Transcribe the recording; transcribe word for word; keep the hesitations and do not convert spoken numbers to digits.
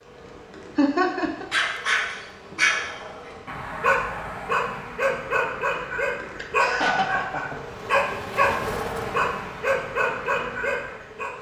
(no speech)